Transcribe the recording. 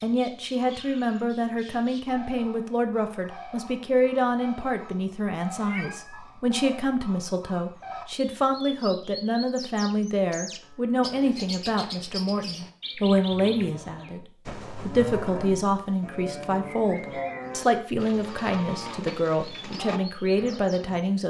and yet she had to remember that her coming campaign with Lord Rufford must be carried on in part beneath her aunt's eyes. When she had come to Mistletoe, she had fondly hoped that none of the family there would know anything about Mr. Morton. But when a lady is added, the difficulty is often increased fivefold. A slight feeling of kindness to the girl, which had been created by the tidings of